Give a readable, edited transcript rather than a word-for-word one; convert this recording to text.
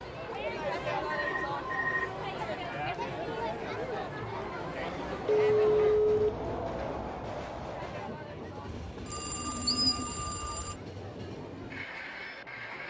(no speech)